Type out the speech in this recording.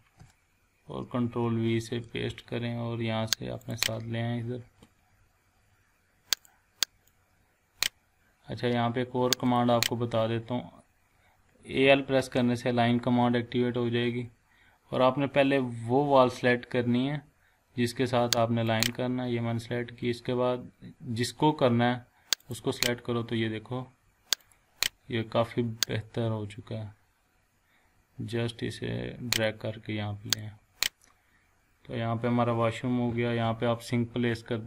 और Ctrl V से paste करें और यहाँ से अपने साथ ले आएं इधर। अच्छा, यहाँ पे एक और कमांड आपको बता देता हूँ। AL प्रेस करने से अलाइन कमांड एक्टिवेट हो जाएगी और आपने पहले वो वॉल सेलेक्ट करनी है जिसके साथ आपने लाइन करना है। ये मैंने सेलेक्ट की। इसके बाद जिसको करना है उसको सेलेक्ट करो। तो ये देखो, ये काफ़ी बेहतर हो चुका है। जस्ट इसे ड्रैग करके यहाँ पे लें। तो यहाँ पे हमारा वॉशरूम हो गया। यहाँ पे आप सिंक प्लेस कर